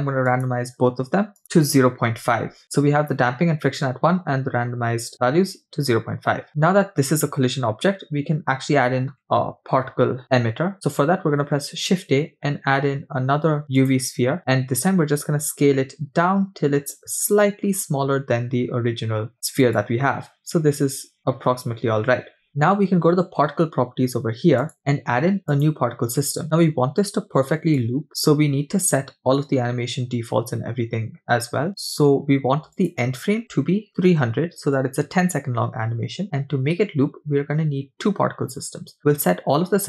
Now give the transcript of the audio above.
I'm going to randomize both of them to 0.5. So we have the damping and friction at 1 and the randomized values to 0.5. Now that this is a collision object, we can actually add in a particle emitter. So for that, we're going to press Shift A and add in another UV sphere. And this time we're just going to scale it down till it's slightly smaller than the original sphere that we have. So this is approximately all right. Now we can go to the particle properties over here and add in a new particle system. Now we want this to perfectly loop, so we need to set all of the animation defaults and everything as well. So we want the end frame to be 300 so that it's a 10-second long animation. And to make it loop, we're going to need 2 particle systems. We'll set all of the